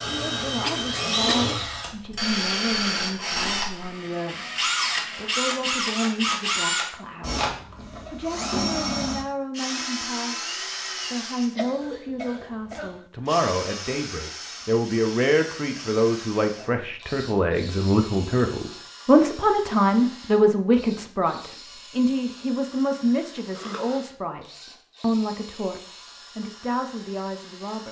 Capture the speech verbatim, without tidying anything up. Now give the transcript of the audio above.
Und hier kommen mehrere und haben wir we'll go walk down into the black cloud. Just over the narrow mountain path, there hangs an old feudal castle. Tomorrow at daybreak, there will be a rare treat for those who like fresh turtle eggs and little turtles. Once upon a time, there was a wicked sprite. Indeed, he was the most mischievous of all sprites, shone like a torch, and dazzled the eyes of the robber.